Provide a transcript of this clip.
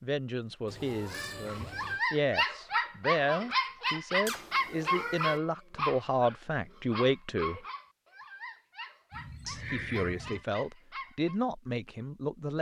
vengeance was his. Yes, there, he said, is the ineluctable hard fact you wake to. He furiously felt, did not make him look the